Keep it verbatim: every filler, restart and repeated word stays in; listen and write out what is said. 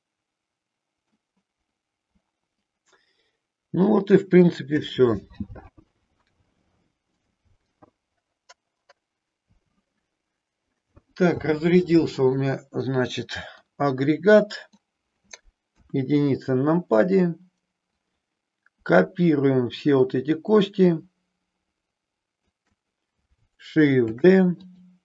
Ну вот и в принципе все. Так, разрядился у меня, значит, агрегат. Единица на нампаде. Копируем все вот эти кости. Shift D.